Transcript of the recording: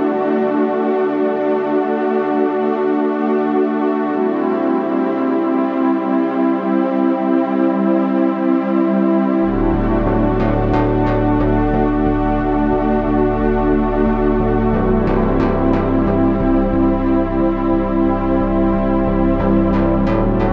(no speech)